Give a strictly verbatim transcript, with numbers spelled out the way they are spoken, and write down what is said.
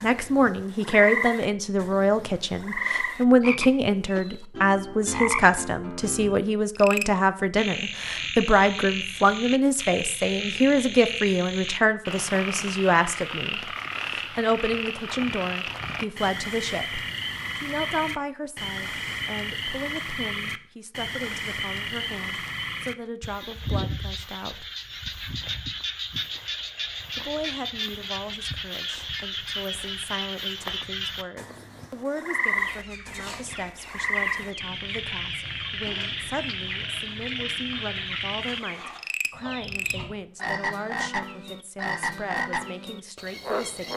Next morning, he carried them into the royal kitchen, and when the king entered, as was his custom, to see what he was going to have for dinner, the bridegroom flung them in his face, saying, "Here is a gift for you in return for the services you asked of me." And opening the kitchen door, he fled to the ship. He knelt down by her side, and, pulling a pin, he stuck it into the palm of her hand, so that a drop of blood gushed out. The boy had need of all his courage, and to listen silently to the king's word. The word was given for him to mount the steps which led to the top of the cask, when, suddenly, some men were seen running with all their might, crying as they went that a large ship with its sails spread was making straight for the city.